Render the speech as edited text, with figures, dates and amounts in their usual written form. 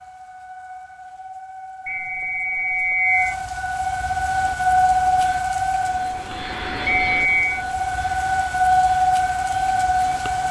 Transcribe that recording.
(no speech)